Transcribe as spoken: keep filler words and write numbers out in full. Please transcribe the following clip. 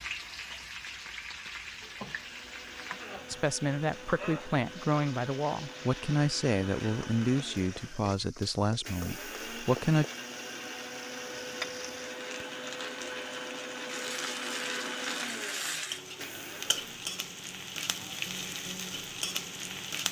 Specimen of that prickly plant growing by the wall. What can I say that will induce you to pause at this last moment? What can I...